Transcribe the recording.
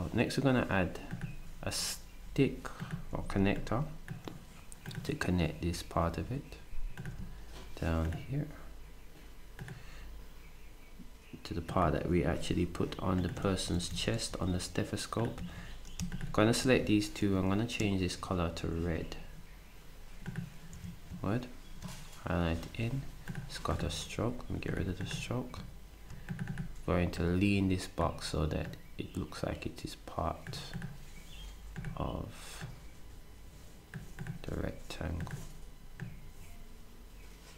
Next we're going to add a stick or connector to connect this part of it down here to the part that we actually put on the person's chest on the stethoscope. I'm going to select these two. I'm going to change this color to red. Right, highlight in. It's got a stroke. Let me get rid of the stroke. Going to lean this box so that it looks like it is part of the rectangle.